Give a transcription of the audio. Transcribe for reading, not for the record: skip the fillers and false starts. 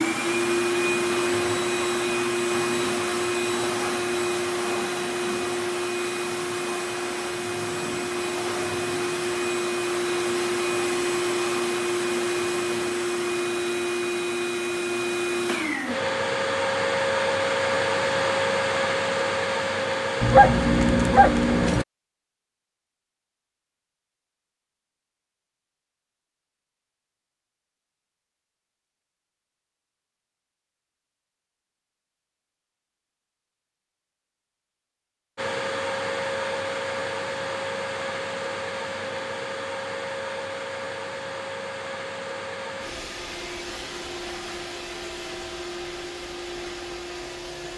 (no speech)